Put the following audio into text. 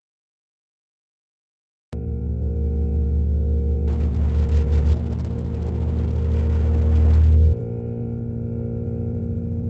(no speech)